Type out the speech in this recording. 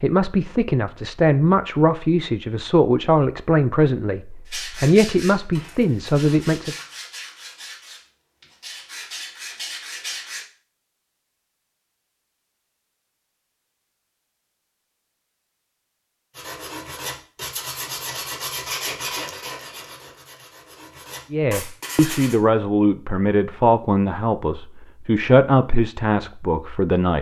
It must be thick enough to stand much rough usage of a sort which I will explain presently, and yet it must be thin so that it makes a Lucy the Resolute permitted Falkland to help us, to shut up his task book for the night.